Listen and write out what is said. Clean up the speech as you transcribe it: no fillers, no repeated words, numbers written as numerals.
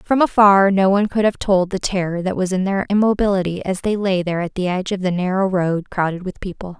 From afar, no one could have told the terror that was in their immobility as they lay there at the edge of the narrow road crowded with people.